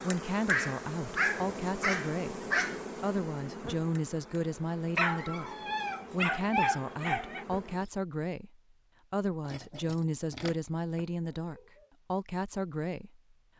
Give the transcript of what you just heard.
When candles are out, all cats are grey. Otherwise, Joan is as good as my lady in the dark. When candles are out, all cats are grey. Otherwise, Joan is as good as my lady in the dark. All cats are grey.